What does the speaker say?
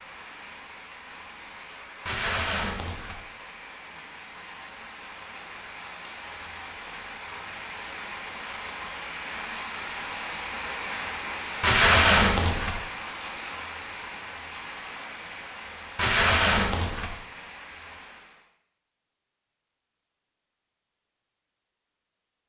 (no speech)